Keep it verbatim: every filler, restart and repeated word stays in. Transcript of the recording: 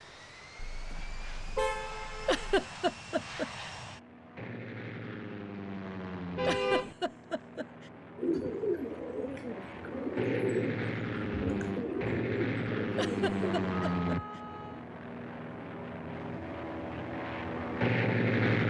(no speech)